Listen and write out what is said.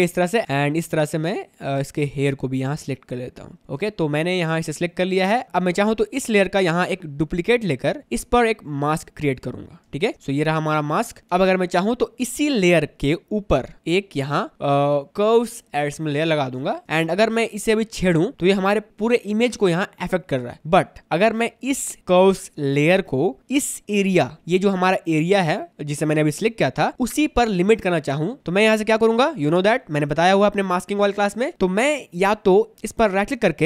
इस तरह से, एंड इस तरह से मैं इसके हेयर को भी यहाँ सिलेक्ट कर लेता हूँ। ओके, तो मैंने यहाँ इसे सिलेक्ट कर लिया है। अब मैं चाहूँ तो इस लेयर का यहाँ एक डुप्लीकेट लेकर इस पर एक मास्क क्रिएट करूंगा। ठीक है, सो ये रहा हमारा मास्क। अब अगर मैं चाहूँ तो इसी लेयर के ऊपर एक यहाँ कर्व्स एड्स में लेयर लगा दूंगा, एंड अगर मैं इसे भी छेड़ूं तो ये हमारे पूरे इमेज को यहाँ अफेक्ट कर रहा है। बट अगर मैं इस कर्व्स लेयर को इस एरिया, ये जो हमारा एरिया है जिसे मैंने अभी सिलेक्ट किया था, उसी पर लिमिट करना चाहूँ तो मैं यहाँ से क्या करूंगा, यू नो दैट मैंने बताया हुआ अपने मास्किंग वाले क्लास में, तो मैं या तो इस पर राइट क्लिक करके